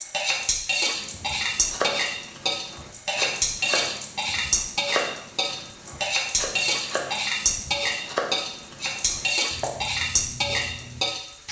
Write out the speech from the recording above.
(no speech)